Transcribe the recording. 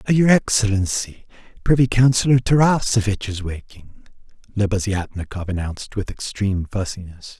Your Excellency, Privy Councillor Tarasevich is waking, Lebeziatnikov announced with extreme fussiness.